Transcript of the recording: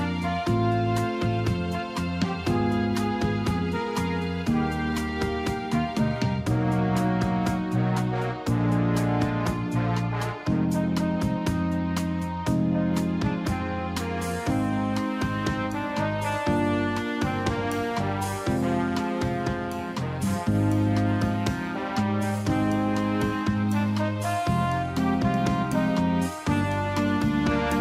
(no speech)